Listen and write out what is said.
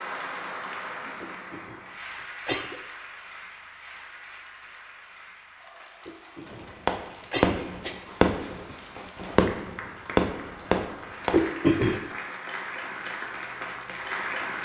(no speech)